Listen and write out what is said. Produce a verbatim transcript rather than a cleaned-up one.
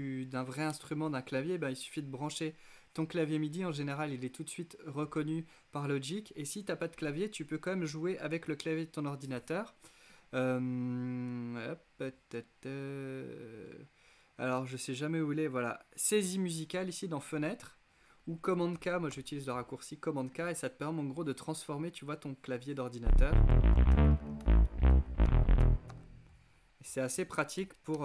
d'un vrai instrument, d'un clavier, bah, il suffit de brancher ton clavier MIDI. En général, il est tout de suite reconnu par Logic. Et si tu n'as pas de clavier, tu peux quand même jouer avec le clavier de ton ordinateur. Euh... Alors, je sais jamais où il est. Voilà, saisie musicale ici dans Fenêtre ou Commande K. Moi, j'utilise le raccourci Commande K et ça te permet en gros de transformer, tu vois, ton clavier d'ordinateur. C'est assez pratique pour